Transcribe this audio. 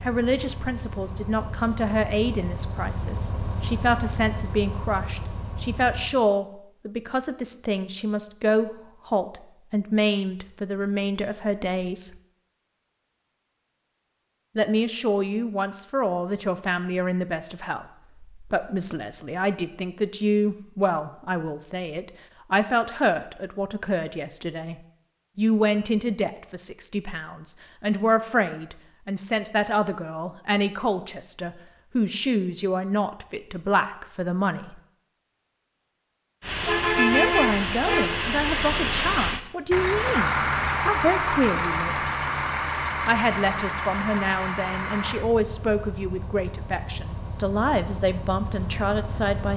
Her religious principles did not come to her aid in this crisis. She felt a sense of being crushed. She felt sure that because of this thing she must go halt and maimed for the remainder of her days. "Let me assure you once for all that your family are in the best of health. But, Miss Leslie, I did think that you—well, I will say it, I felt hurt at what occurred yesterday. You went into debt for £60, and were afraid, and sent that other girl, Annie Colchester, whose shoes you are not fit to black, for the money." "You know where I'm going, and I have got a chance. What do you mean? How very queer you look." "I had letters from her now and then, and she always spoke of you with great affection." Alive as they bumped and trotted side by